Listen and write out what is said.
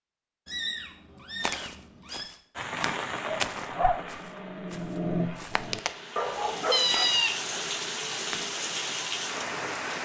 (no speech)